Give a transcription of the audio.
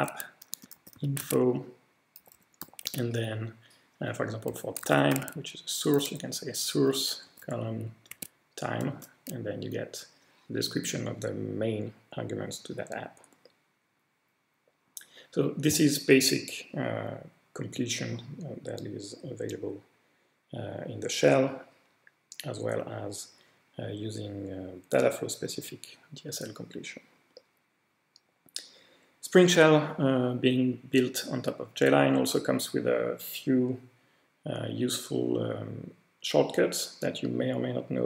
app info, and then for example for time, which is a source, you can say source column time, and then you get the description of the main arguments to that app. So this is basic completion that is available in the shell, as well as using Dataflow specific DSL completion. Spring Shell being built on top of JLine also comes with a few useful shortcuts that you may or may not know